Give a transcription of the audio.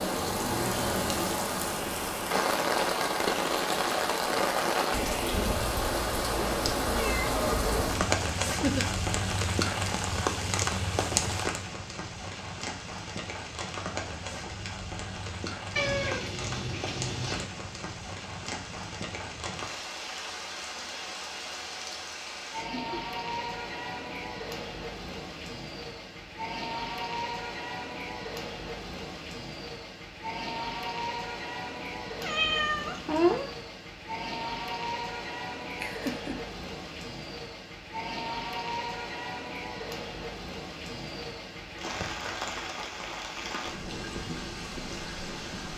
(no speech)